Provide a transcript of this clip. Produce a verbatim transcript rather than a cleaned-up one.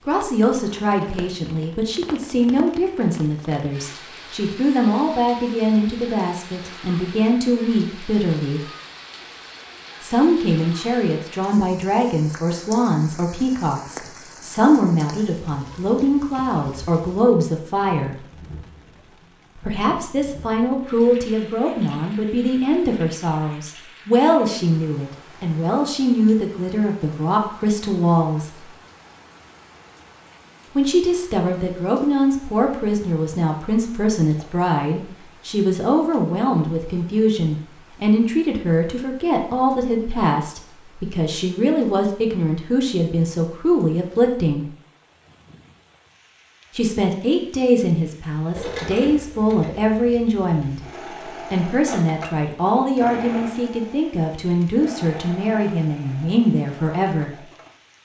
Graciosa tried patiently, but she could see no difference in the feathers. She threw them all back again into the basket, and began to weep bitterly. Some came in chariots drawn by dragons, or swans, or peacocks. Some were mounted upon floating clouds, or globes of fire. Perhaps this final cruelty of Grognon would be the end of her sorrows. Well she knew it, and well she knew the glitter of the rock crystal walls. When she discovered that Grognon's poor prisoner was now Prince Percinet's bride, she was overwhelmed with confusion, and entreated her to forget all that had passed, because she really was ignorant who she had been so cruelly afflicting. She spent eight days in his palace, days full of every enjoyment, and Percinet tried all the arguments he could think of to induce her to marry him and remain there forever.